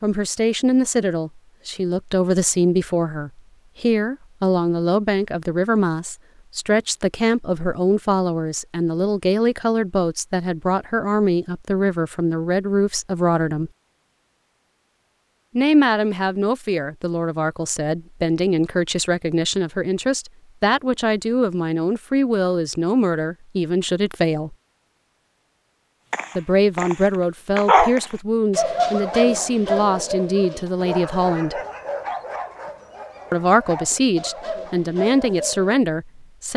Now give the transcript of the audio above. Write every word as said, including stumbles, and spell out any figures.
From her station in the citadel, she looked over the scene before her. Here, along the low bank of the River Maas, stretched the camp of her own followers and the little gaily colored boats that had brought her army up the river from the red roofs of Rotterdam. "Nay, madam, have no fear," the Lord of Arkell said, bending in courteous recognition of her interest. "That which I do of mine own free will is no murder, even should it fail." The brave von Brederode fell pierced with wounds, and the day seemed lost indeed to the Lady of Holland. The Lord of Arkell, besieged, and demanding its surrender,